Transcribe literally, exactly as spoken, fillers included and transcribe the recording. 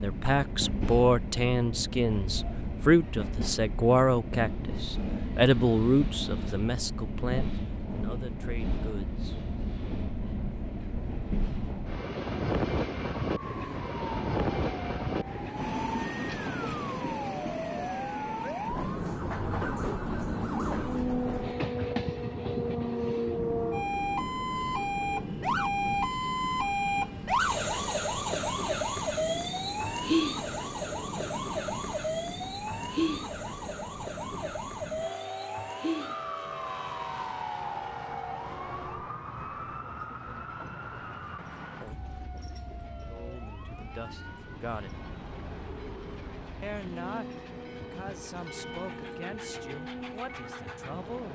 Their packs bore tanned skins, fruit of the saguaro cactus, edible roots of the mescal plant, and other trade goods. Dust and forgot it. Dare not, because some spoke against you. What is the trouble?